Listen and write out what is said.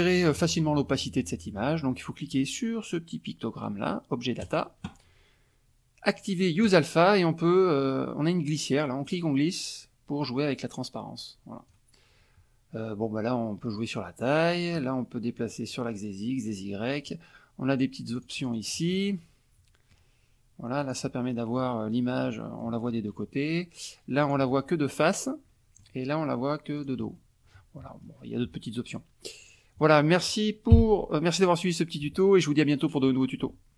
facilement l'opacité de cette image, donc il faut cliquer sur ce petit pictogramme là, objet data, activer Use Alpha et on a une glissière, là on clique, on glisse pour jouer avec la transparence. Voilà. Là on peut jouer sur la taille, là on peut déplacer sur l'axe des X, des Y, on a des petites options ici. Voilà, là ça permet d'avoir l'image, on la voit des deux côtés, là on la voit que de face, et là on la voit que de dos. Voilà, il y a d'autres petites options. Voilà, merci d'avoir suivi ce petit tuto, et je vous dis à bientôt pour de nouveaux tutos.